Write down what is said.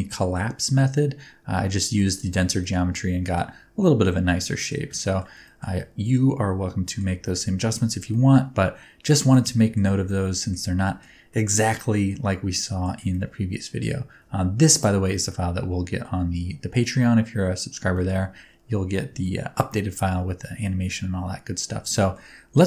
collapse method, I just used the denser geometry and got a little bit of a nicer shape. So you are welcome to make those same adjustments if you want, but just wanted to make note of those since they're not exactly like we saw in the previous video. This, by the way, is the file that we'll get on the Patreon. If you're a subscriber there, you'll get the updated file with the animation and all that good stuff. So let's